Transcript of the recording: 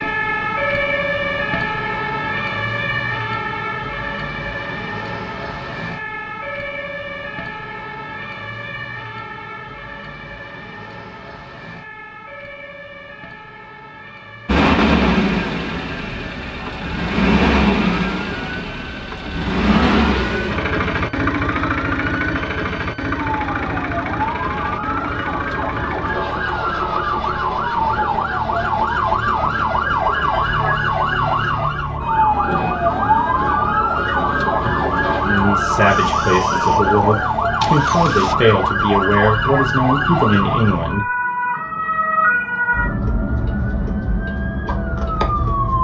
Savage places of the world can hardly fail to be aware of what is known even in England